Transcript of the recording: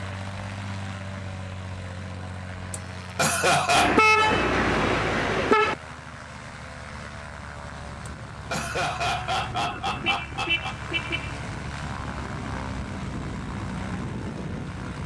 (no speech)